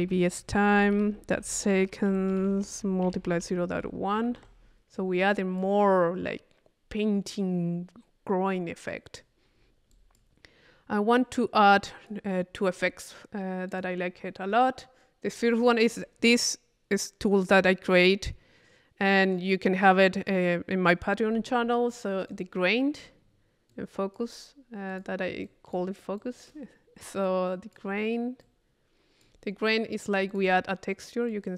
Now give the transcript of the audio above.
previous time, that's seconds multiplied 0.1. So we added more like painting growing effect. I want to add 2 effects that I like it a lot. The first one is this tool that I create, and you can have it in my Patreon channel. So the grain and focus, that I call it focus. So the grain is like we add a texture. You can